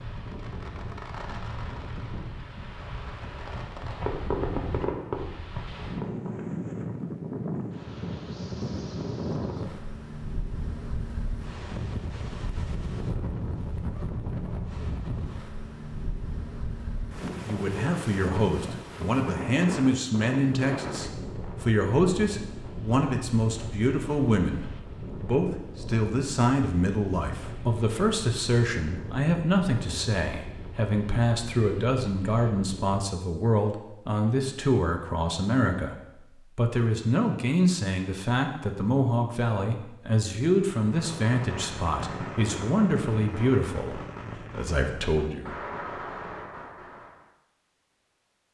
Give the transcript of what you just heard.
Would have for your host one of the handsomest men in Texas, for your hostess one of its most beautiful women, both still this side of middle life. Of the first assertion, I have nothing to say, having passed through a dozen garden spots of the world on this tour across America. But there is no gainsaying the fact that the Mohawk Valley, as viewed from this vantage spot, is wonderfully beautiful. As I've told you.